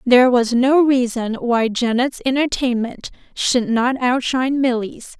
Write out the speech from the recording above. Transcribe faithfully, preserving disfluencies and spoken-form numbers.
There was no reason why Janet's entertainment should not outshine Millie's.